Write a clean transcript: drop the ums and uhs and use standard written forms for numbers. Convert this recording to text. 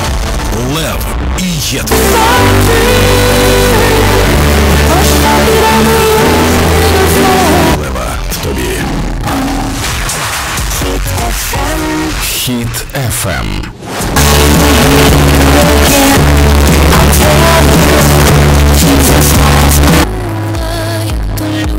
Лев і Єдвін. Лева в тобі. Хіт FM.